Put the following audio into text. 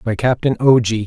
by Captain OG.